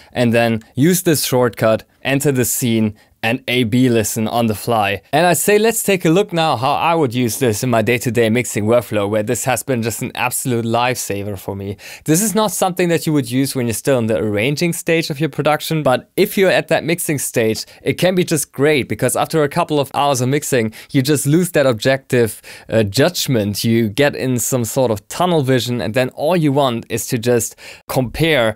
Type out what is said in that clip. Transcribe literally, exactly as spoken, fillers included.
and then use this shortcut, enter the scene, and A B listen on the fly. And I say let's take a look now how I would use this in my day-to-day mixing workflow, where this has been just an absolute lifesaver for me. This is not something that you would use when you're still in the arranging stage of your production, but if you're at that mixing stage, it can be just great, because after a couple of hours of mixing, you just lose that objective uh, judgment. You get in some sort of tunnel vision, and then all you want is to just compare